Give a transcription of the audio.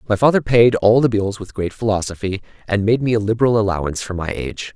My father paid all the bills with great philosophy and made me a liberal allowance for my age.